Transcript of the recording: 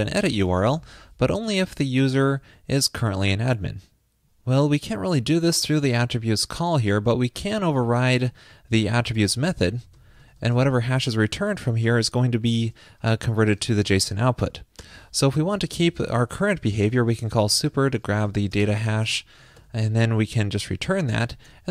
an edit URL, but only if the user is currently an admin. Well, we can't really do this through the attributes call here, but we can override the attributes method, and whatever hash is returned from here is going to be converted to the JSON output. So if we want to keep our current behavior, we can call super to grab the data hash, and then we can just return that.